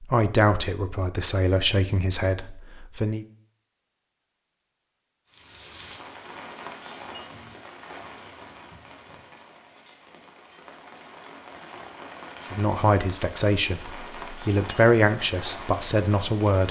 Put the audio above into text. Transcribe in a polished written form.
"I doubt it," replied the sailor, shaking his head, "for did not hide his vexation. He looked very anxious, but said not a word.